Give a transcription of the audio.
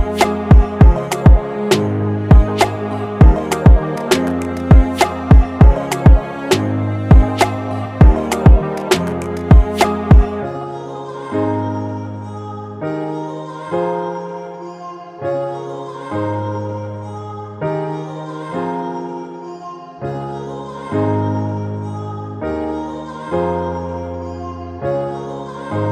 (no speech)